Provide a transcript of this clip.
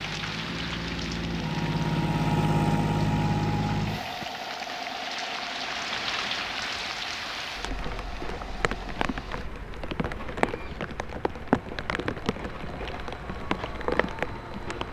(no speech)